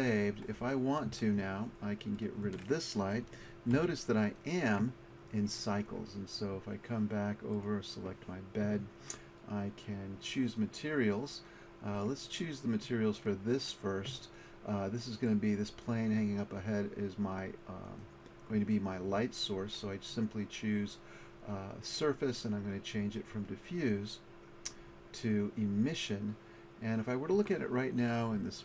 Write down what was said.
saved. If I want to now, I can get rid of this slide. Notice that I am in cycles, and so if I come back over, select my bed, I can choose materials. Let's choose the materials for this first. This is going to be, this plane hanging up ahead is my going to be my light source, so I simply choose surface, and I'm going to change it from diffuse to emission. And if I were to look at it right now in this